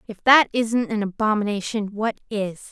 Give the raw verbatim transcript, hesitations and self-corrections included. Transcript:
If that isn't an abomination, what is?